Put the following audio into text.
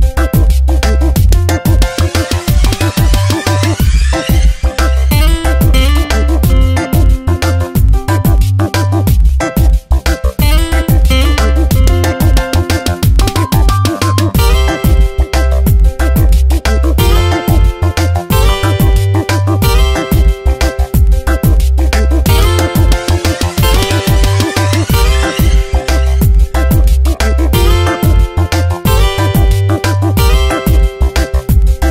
(no speech)